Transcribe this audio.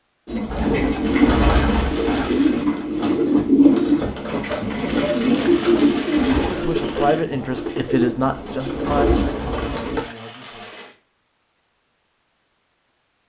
Conflict of private interest if it is not justified by public opinion or usefulness.